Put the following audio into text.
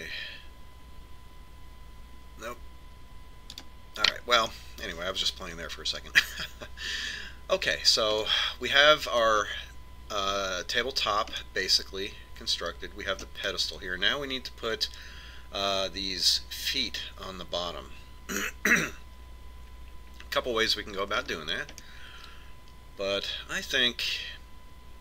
Nope. Alright, well, anyway, I was just playing there for a second. Okay, so we have our tabletop basically constructed. We have the pedestal here. Now we need to put these feet on the bottom. A couple ways we can go about doing that, but I think